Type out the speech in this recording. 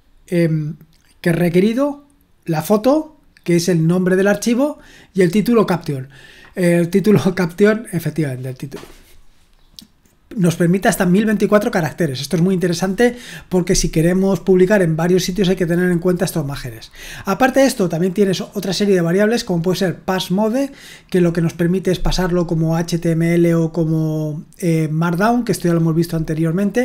que he requerido, la foto, que es el nombre del archivo, y el título caption. El título caption, efectivamente, el título. Nos permite hasta 1024 caracteres. Esto es muy interesante porque si queremos publicar en varios sitios hay que tener en cuenta estos márgenes. Aparte de esto, también tienes otra serie de variables como puede ser pass-mode, que lo que nos permite es pasarlo como HTML o como Markdown, que esto ya lo hemos visto anteriormente.